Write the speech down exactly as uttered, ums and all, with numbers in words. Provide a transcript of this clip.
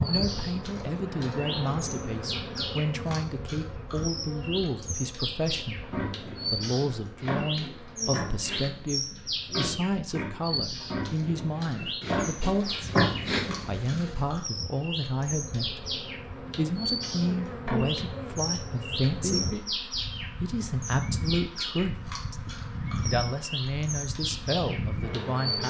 No painter ever did a great masterpiece when trying to keep all the rules of his profession. The laws of drawing, of perspective, the science of colour in his mind. The poets, a younger part of all that I have met. Is not a mere poetic flight of fancy, it is an absolute truth. And unless a man knows the spell of the divine